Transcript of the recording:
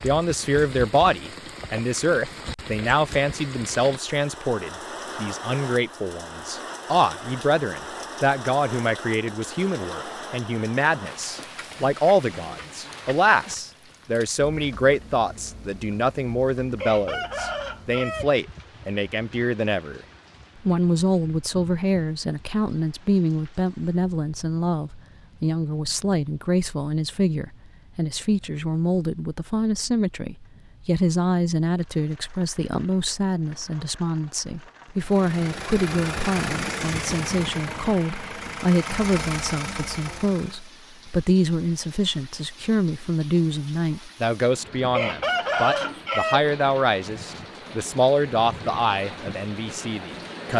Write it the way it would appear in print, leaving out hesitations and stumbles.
Beyond the sphere of their body, and this earth, they now fancied themselves transported, these ungrateful ones. Ah, ye brethren, that God whom I created was human work and human madness, like all the gods. Alas, there are so many great thoughts that do nothing more than the bellows. They inflate and make emptier than ever. One was old with silver hairs and a countenance beaming with benevolence and love. The younger was slight and graceful in his figure, and his features were molded with the finest symmetry, yet his eyes and attitude expressed the utmost sadness and despondency. Before I had quitted your apartment on the sensation of cold, I had covered myself with some clothes, but these were insufficient to secure me from the dews of night. Thou goest beyond them, but the higher thou risest, the smaller doth the eye of envy see thee.